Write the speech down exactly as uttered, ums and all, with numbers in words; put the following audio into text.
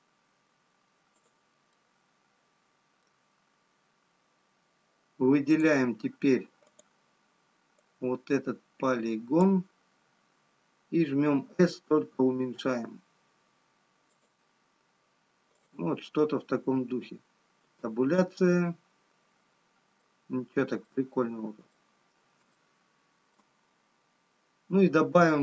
Выделяем теперь вот этот полигон и жмем эс, только уменьшаем. Вот что-то в таком духе. Табуляция. Ничего так прикольного. Ну и добавим